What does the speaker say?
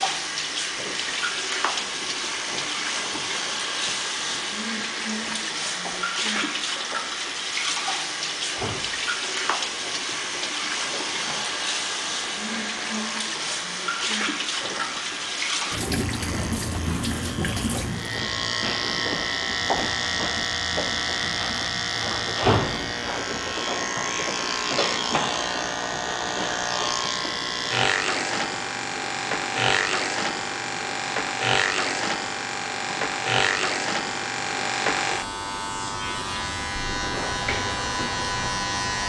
(no speech)